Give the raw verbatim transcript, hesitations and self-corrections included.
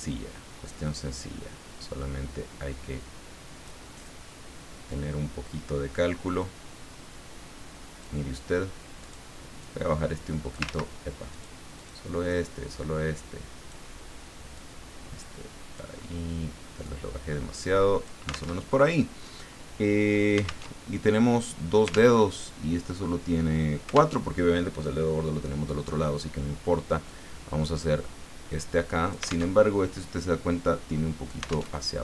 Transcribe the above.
sencilla, cuestión sencilla. Solamente hay que tener un poquito de cálculo. Mire usted, voy a bajar este un poquito, epa, solo este, solo este, este, ahí, tal vez lo bajé demasiado, más o menos por ahí. Eh, y tenemos dos dedos y este solo tiene cuatro, porque obviamente pues el dedo gordo lo tenemos del otro lado, así que no importa. Vamos a hacer este acá. Sin embargo, este, si usted se da cuenta, tiene un poquito hacia